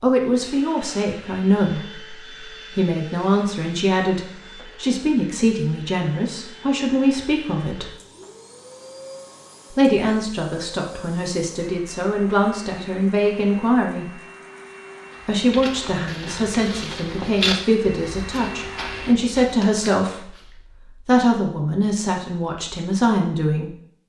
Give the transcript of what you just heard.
"Oh, it was for your sake, I know." He made no answer, and she added, "She's been exceedingly generous. Why shouldn't we speak of it?" Lady Anstruther stopped when her sister did so and glanced at her in vague inquiry. As she watched the hands, her sense of them became as vivid as a touch, and she said to herself, "That other woman has sat and watched him as I am doing.